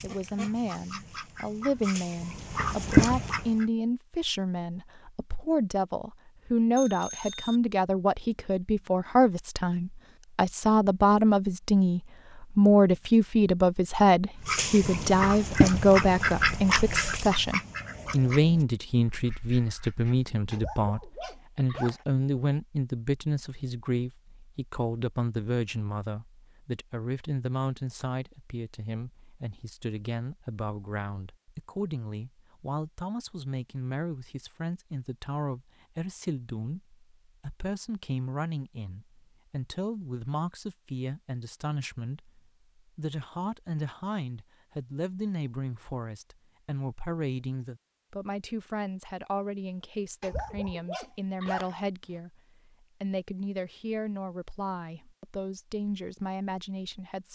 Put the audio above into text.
It was a man, a living man, a black Indian fisherman, a poor devil, who no doubt had come to gather what he could before harvest time. I saw the bottom of his dinghy, moored a few feet above his head. He would dive and go back up in quick succession. In vain did he entreat Venus to permit him to depart, and it was only when, in the bitterness of his grief, he called upon the Virgin Mother, that a rift in the mountainside appeared to him, and he stood again above ground. Accordingly, while Thomas was making merry with his friends in the tower of Ercildoune, a person came running in, and told with marks of fear and astonishment that a hart and a hind had left the neighboring forest, and were parading the... But my two friends had already encased their craniums in their metal headgear, and they could neither hear nor reply. Those dangers my imagination had